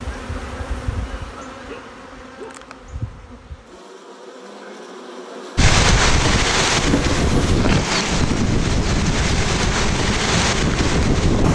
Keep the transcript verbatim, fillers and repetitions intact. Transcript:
(no speech)